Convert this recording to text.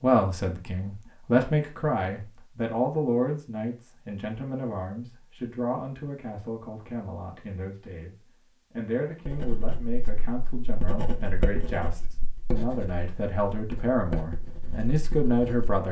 "Well," said the king, "let make a cry that all the lords, knights, and gentlemen of arms should draw unto a castle called Camelot in those days, and there the king would let make a council general and a great jousts. Another knight that held her to paramour, and this good knight her brother